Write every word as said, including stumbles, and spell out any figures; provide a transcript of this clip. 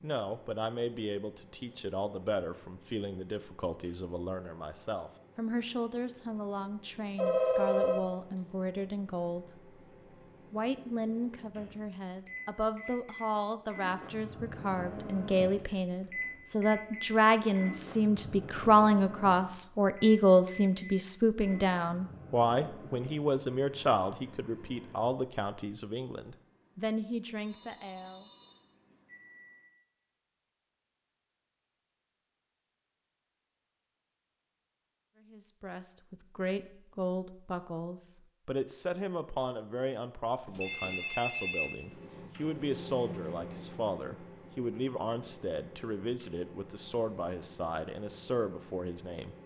No, but I may be able to teach it all the better from feeling the difficulties of a learner myself. From her shoulders hung a long train of scarlet wool embroidered in gold. White linen covered her head. Above the hall the rafters were carved and gaily painted, so that dragons seemed to be crawling across, or eagles seemed to be swooping down. Why, when he was a mere child he could repeat all the counties of England. Then he drank the ale. Over his breast with great gold buckles. But it set him upon a very unprofitable kind of castle building. He would be a soldier like his father. He would leave Arnstead to revisit it with the sword by his side and a sir before his name.